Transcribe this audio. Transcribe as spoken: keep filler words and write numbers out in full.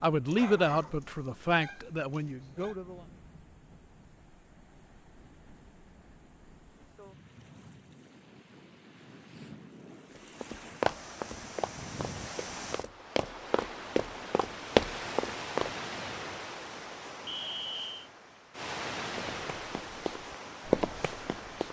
I would leave it out, but for the fact that when you go to the line,